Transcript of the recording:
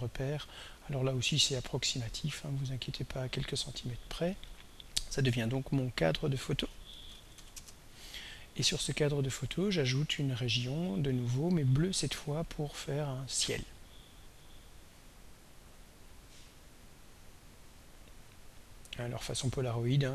repère. Alors là aussi c'est approximatif, ne vous inquiétez pas, à quelques centimètres près. Ça devient donc mon cadre de photo. Et sur ce cadre de photo, j'ajoute une région de nouveau, mais bleue cette fois, pour faire un ciel. Alors façon Polaroid,